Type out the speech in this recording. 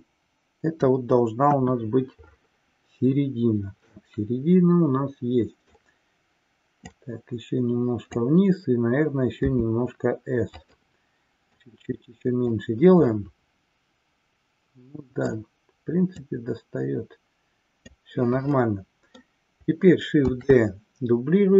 Это вот должна у нас быть середина. Середина у нас есть. Так, еще немножко вниз и, наверное, еще немножко S. Чуть-чуть еще меньше делаем. Ну да, в принципе достает. Все нормально. Теперь Shift-D дублирую.